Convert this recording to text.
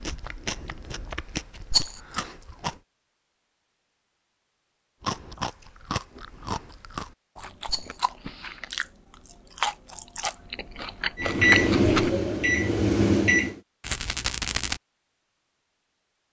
(no speech)